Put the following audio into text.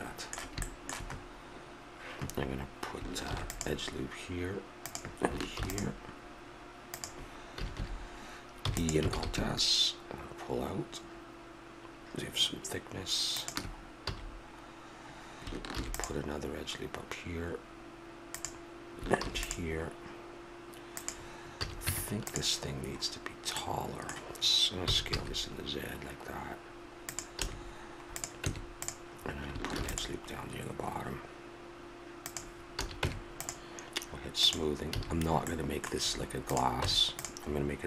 that. I'm going to put edge loop here and here. E and Alt-S, I'm going to pull out. We have some thickness. Put another edge loop up here and here. I think this thing needs to be taller. So I'm going to scale this in the Z like that. And I'm going to put an edge loop down near the bottom. We'll hit smoothing. I'm not going to make this like a glass. I'm going to make it